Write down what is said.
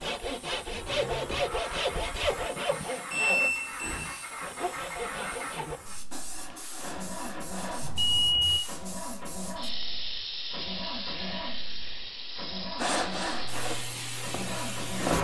(no speech)